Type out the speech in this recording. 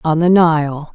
on the Nile.